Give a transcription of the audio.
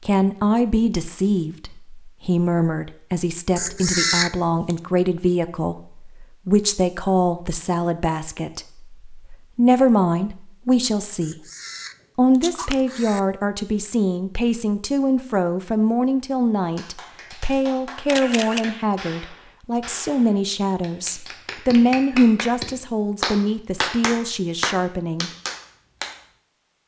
"Can I be deceived?" he murmured as he stepped into the oblong and grated vehicle, which they call the salad basket. "Never mind, we shall see." On this paved yard are to be seen, pacing to and fro from morning till night, pale, careworn, and haggard, like so many shadows, the men whom justice holds beneath the steel she is sharpening.